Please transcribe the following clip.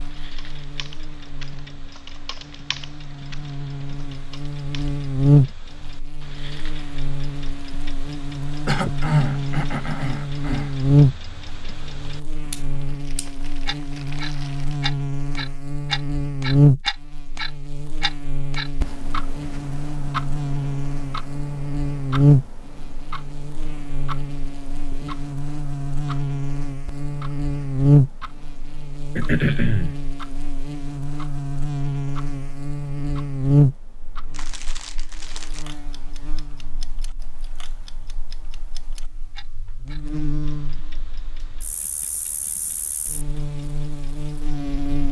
(no speech)